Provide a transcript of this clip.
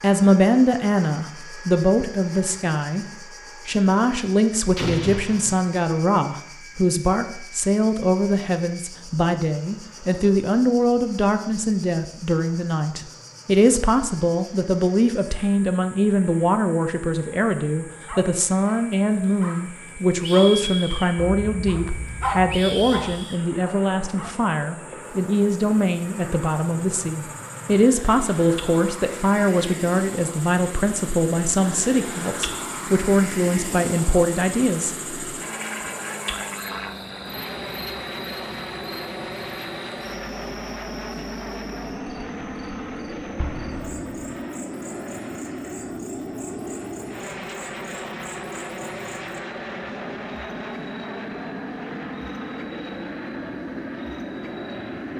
As Mabanda Anna, the boat of the sky, Shamash links with the Egyptian sun god Ra, whose bark sailed over the heavens by day and through the underworld of darkness and death during the night. It is possible that the belief obtained among even the water worshippers of Eridu that the sun and moon, which rose from the primordial deep, had their origin in the everlasting fire in Ea's domain at the bottom of the sea. It is possible, of course, that fire was regarded as the vital principle by some city cults, which were influenced by imported ideas.